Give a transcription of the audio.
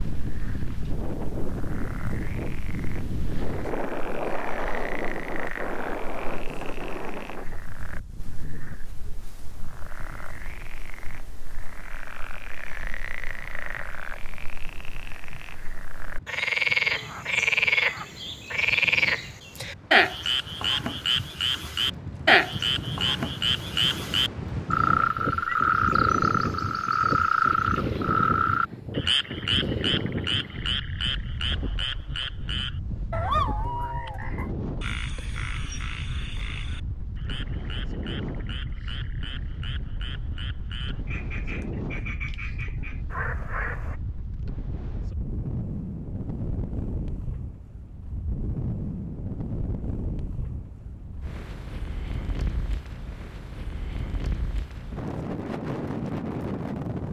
(no speech)